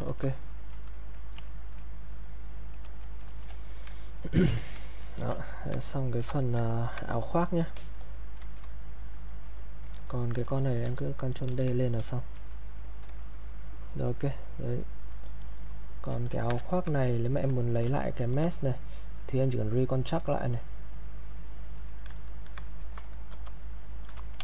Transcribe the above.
Okay. Đó, xong cái phần áo khoác nhé. Còn cái con này em cứ Ctrl D lên là xong. Rồi, ok. Đấy. Còn cái áo khoác này nếu mà em muốn lấy lại cái mesh này thì em chỉ cần reconstruct lại này.